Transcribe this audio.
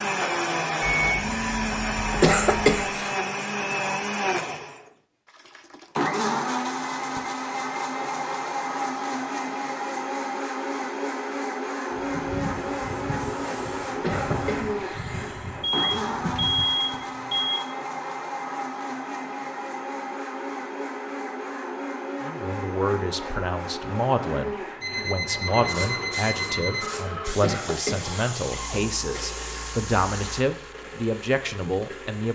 Is pronounced maudlin, whence maudlin, adjective, unpleasantly sentimental, hases, the dominative, the objectionable, and the